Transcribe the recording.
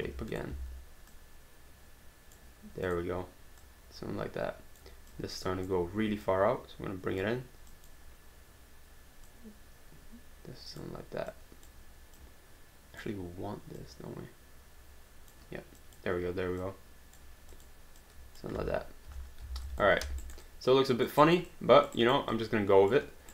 shape again. There we go, something like that. This is starting to go really far out, so I'm going to bring it in. This is something like that. Actually, we want this, don't we? Yep, there we go, there we go. Something like that. Alright, so it looks a bit funny, but you know, I'm just going to go with it.